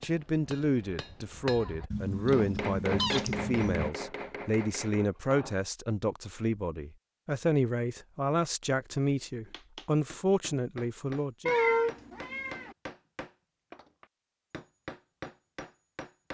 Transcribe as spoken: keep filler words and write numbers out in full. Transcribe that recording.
She had been deluded, defrauded, and ruined by those wicked females, Lady Selina Protest and Doctor Fleabody. At any rate, I'll ask Jack to meet you. Unfortunately for Lord Jack...